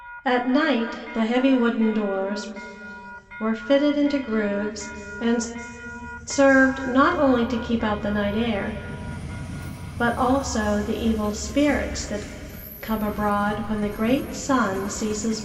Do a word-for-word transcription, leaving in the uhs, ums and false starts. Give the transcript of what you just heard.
At night the heavy wooden doors were fitted into grooves and served not only to keep out the night air, but also the evil spirits that come abroad when the great sun ceases